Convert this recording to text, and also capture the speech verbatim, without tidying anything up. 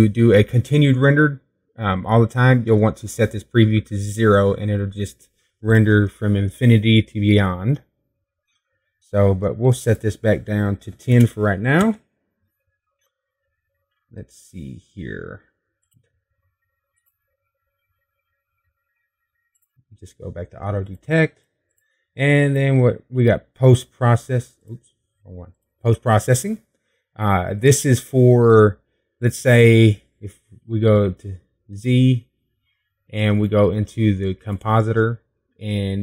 do a continued rendered um, all the time, you'll want to set this preview to zero, and it'll just render from infinity to beyond. So, but we'll set this back down to ten for right now. Let's see here. Just go back to auto detect, and then what we got post process. Oops, wrong one. Post processing. Uh, this is for, let's say, if we go to Z and we go into the compositor and